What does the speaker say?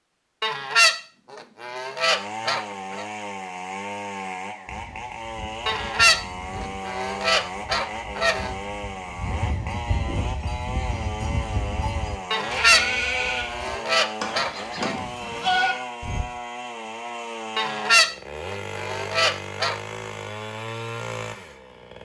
(no speech)